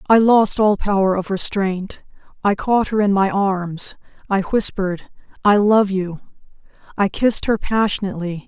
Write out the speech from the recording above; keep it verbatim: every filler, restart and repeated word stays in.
I lost all power of restraint. I caught her in my arms. I whispered, "I love you." I kissed her passionately,